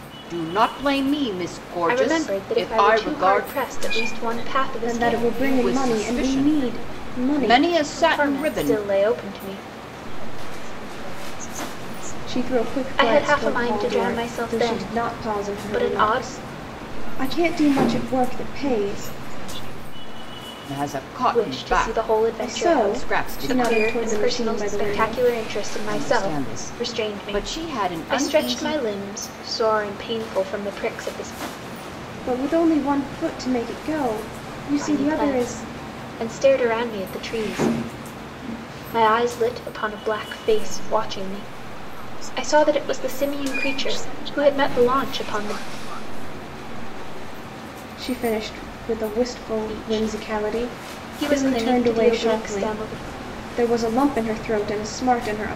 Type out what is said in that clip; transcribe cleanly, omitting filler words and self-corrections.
Do not blame me, Miss Gorgeous. I remembered that if I were too hard-pressed at least one path of escape, that it will bring in money, and we need money. Many a satin ribbon still lay open to me. She threw a quick glance. I had half a mind to drown myself then, she did not pause in her but an odd. I can't do much of work that pays. It has a cotton wish to see the whole adventure so, scraps to the clear and personal spectacular interest in myself restrained me. But she had an I stretched my limbs, sore and painful from the pricks of this. But with only one foot to make it go, you see the other is... And stared around me at the trees. My eyes lit upon a black face watching me. I saw that it was the simian creature who had met the launch upon the... She finished with a wistful whimsicality. He was turned away sharply. There was a lump in her throat and a smart in her